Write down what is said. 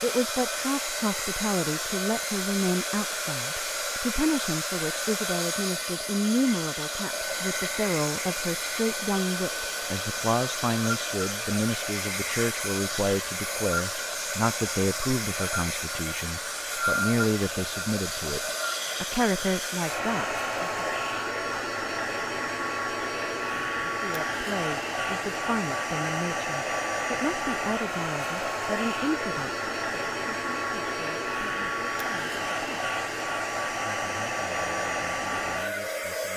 It was but half hospitality to let her remain outside, to punish him for which Isabel administered innumerable taps with the ferrule of her straight young whip. As the clause finally stood, the ministers of the church were required to declare, not that they approved of her constitution, but merely that they submitted to it. A character like that play is the finest thing in nature. It must be added, however, that an incident